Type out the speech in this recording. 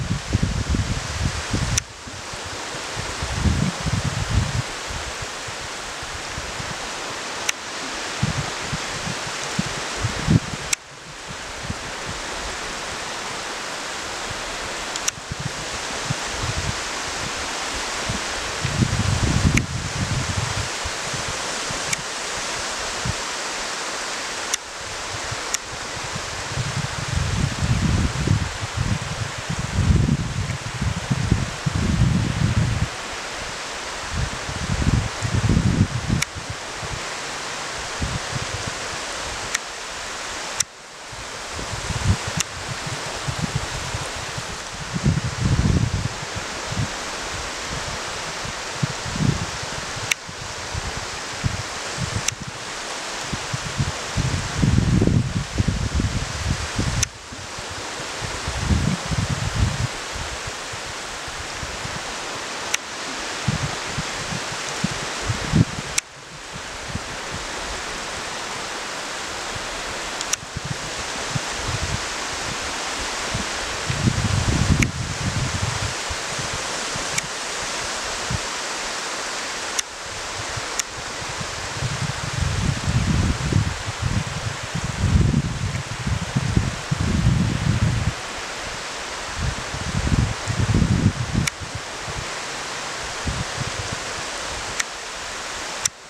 (no speech)